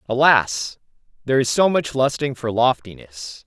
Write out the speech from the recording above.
Alas, there is so much lusting for loftiness,